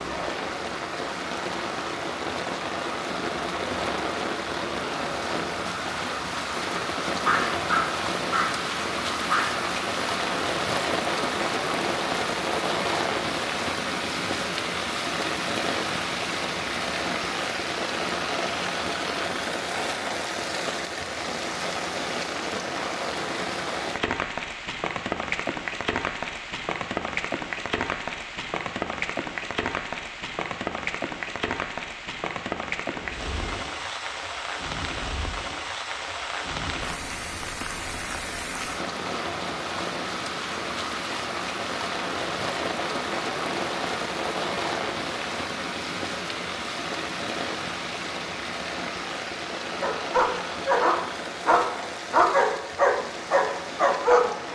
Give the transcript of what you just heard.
(no speech)